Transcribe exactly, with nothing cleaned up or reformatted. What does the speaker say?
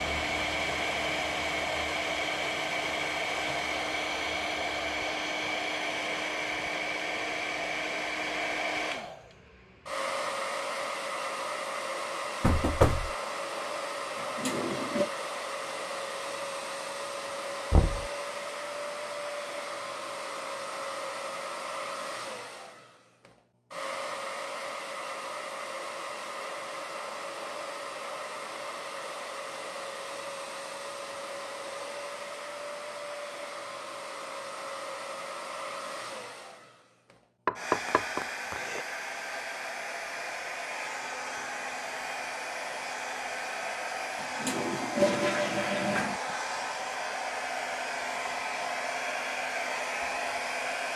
(no speech)